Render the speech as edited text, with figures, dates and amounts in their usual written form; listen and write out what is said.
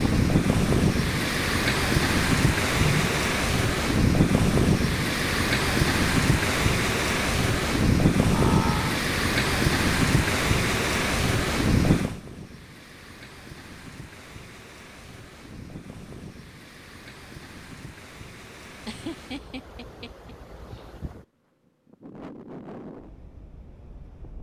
(no speech)